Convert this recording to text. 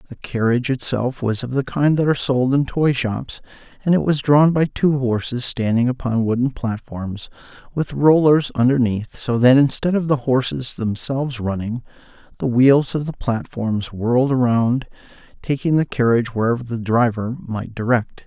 The carriage itself was of the kind that are sold in toy shops, and it was drawn by 2 horses standing upon wooden platforms with rollers underneath, so that instead of the horses themselves running, the wheels of the platforms whirled around, taking the carriage wherever the driver might direct.